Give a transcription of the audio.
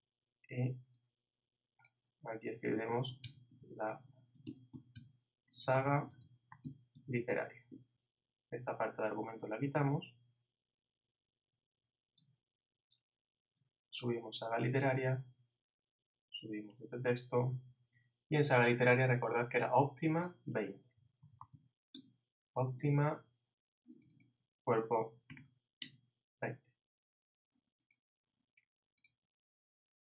y aquí escribiremos la saga literaria. Esta parte de argumento la quitamos. Subimos saga literaria, subimos este texto y en saga literaria recordad que era óptima 20. Óptima cuerpo 20.